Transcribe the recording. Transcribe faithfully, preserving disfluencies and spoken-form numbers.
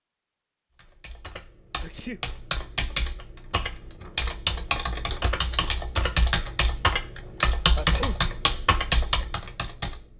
Phew. Achoo.